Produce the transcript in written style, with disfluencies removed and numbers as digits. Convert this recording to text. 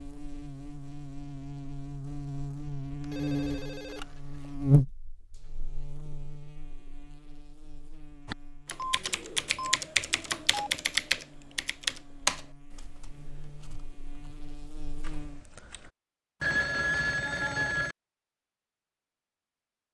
(no speech)